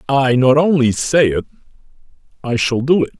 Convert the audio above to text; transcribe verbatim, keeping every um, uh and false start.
I not only say it, I shall do it.